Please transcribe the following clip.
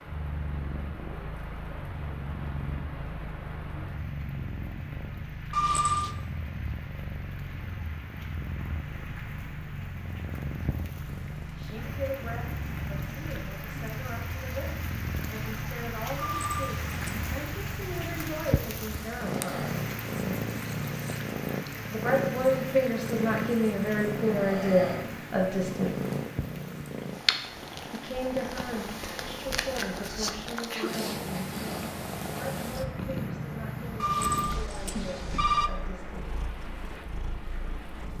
Fingers did not give me a very clear idea of distance. He came to her and shook her before she was away.